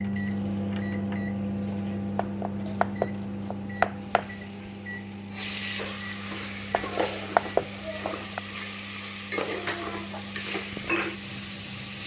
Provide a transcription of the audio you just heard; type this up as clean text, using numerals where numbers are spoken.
(no speech)